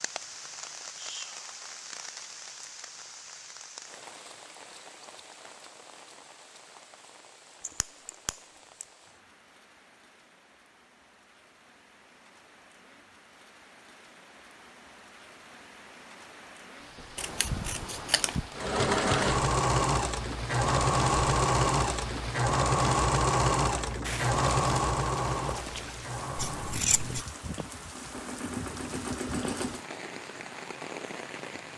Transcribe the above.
(no speech)